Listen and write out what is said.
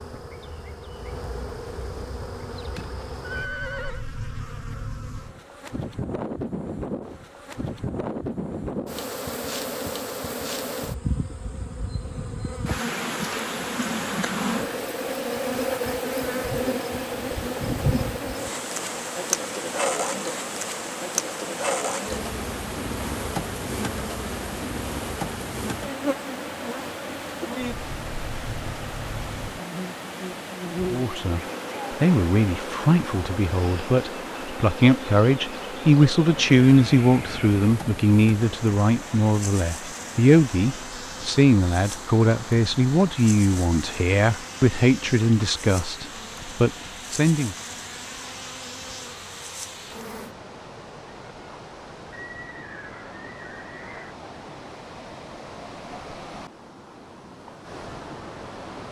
They were really frightful to behold, but, plucking up courage, he whistled a tune as he walked through them, looking neither to the right nor the left. The yogi, seeing the lad, called out fiercely, "What do you want here?" with hatred and disgust, but sending